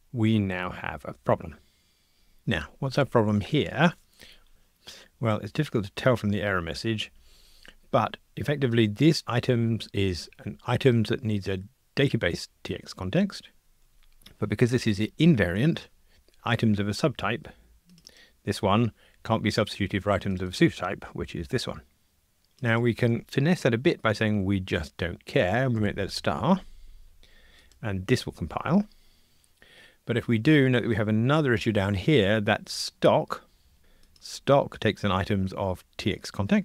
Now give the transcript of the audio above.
we now have a problem. Now, what's our problem here? Well, it's difficult to tell from the error message, but effectively this items is an items that needs a database TX context. But because this is invariant, items of a subtype, this one can't be substituted for items of a supertype, which is this one. Now we can finesse that a bit by saying we just don't care. We make that a star, and this will compile. But if we do, note that we have another issue down here, that's stock. Stock takes an items of TX context.